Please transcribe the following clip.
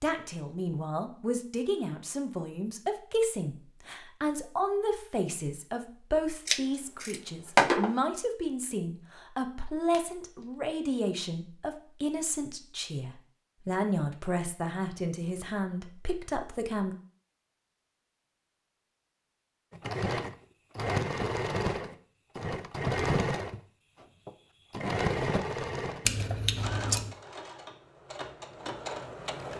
Dactyl, meanwhile, was digging out some volumes of kissing, and on the faces of both these creatures might have been seen a pleasant radiation of innocent cheer. Lanyard pressed the hat into his hand, picked up the candle.